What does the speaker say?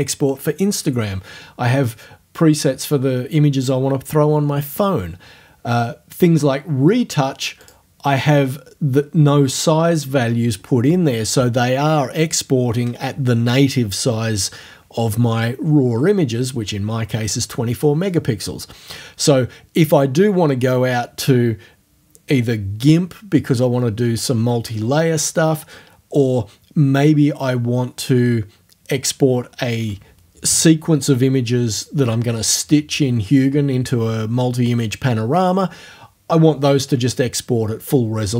export for Instagram. I have presets for the images I want to throw on my phone. Things like retouch, I have no size values put in there, so they are exporting at the native size of my raw images, which in my case is 24 megapixels. So if I do want to go out to either GIMP because I want to do some multi-layer stuff, or maybe I want to export a sequence of images that I'm going to stitch in Hugin into a multi-image panorama, I want those to just export at full resolution.